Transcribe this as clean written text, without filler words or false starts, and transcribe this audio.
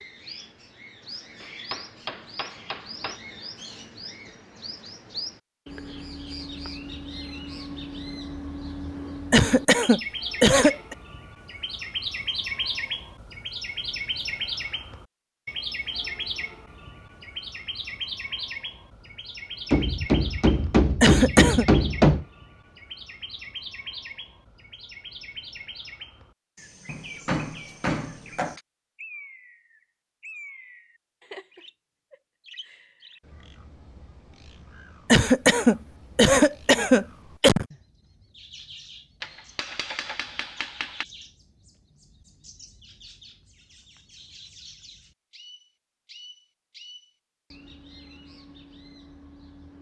(no speech)